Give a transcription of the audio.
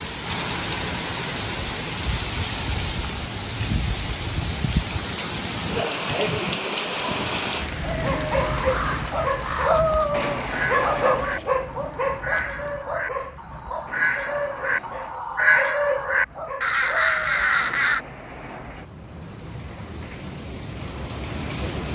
(no speech)